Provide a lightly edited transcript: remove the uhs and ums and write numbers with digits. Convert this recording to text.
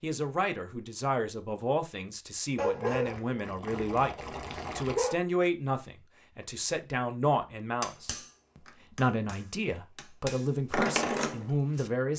He is a writer who desires above all things to see what men and women are really like, to extenuate nothing, and to set down naught in malice. Not an idea, but a living person, in whom the various